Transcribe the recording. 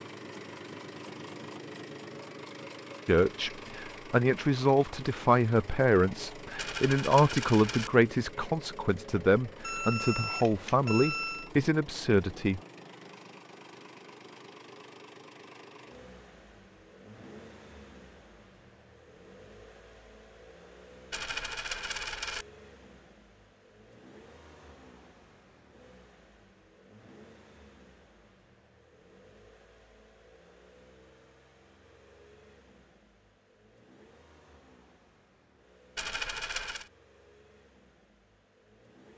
Church, and yet resolved to defy her parents, in an article of the greatest consequence to them and to the whole family, is an absurdity.